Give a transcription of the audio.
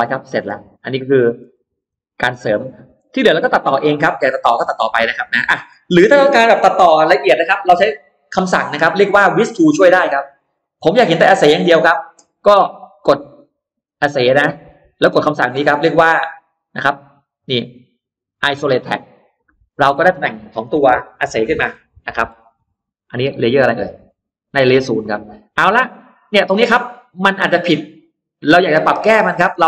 ไปครับเสร็จแล้วอันนี้ก็คือการเสริมที่เหลือเราก็ตัดต่อเองครับอยากตัดต่อก็ตัดต่อไปนะครับนะหรือถ้าต้องการแบบตัดต่อละเอียดนะครับเราใช้คำสั่งนะครับเรียกว่า Whisk Tool ช่วยได้ครับผมอยากเห็นแต่ Assay อย่างเดียวครับก็กด Assay นะแล้วกดคำสั่งนี้ครับเรียกว่านะครับนี่ Isolate Tag เราก็ได้ตำแหน่งของตัว Assay ขึ้นมานะครับอันนี้เลเยอร์อะไรเอ่ยในเลเยอร์ 0ครับเอาละเนี่ยตรงนี้ครับมันอาจจะผิดเราอยากจะปรับแก้มันครับเรา